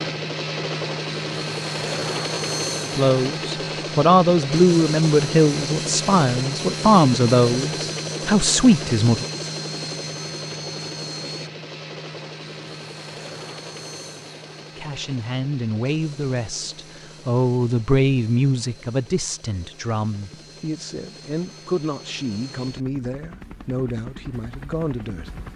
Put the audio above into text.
Flows. What are those blue remembered hills? What spires? What farms are those? How sweet is mortal. Cash in hand and wave the rest. Oh, the brave music of a distant drum. He had said, and could not she come to me there? No doubt he might have gone to Durton.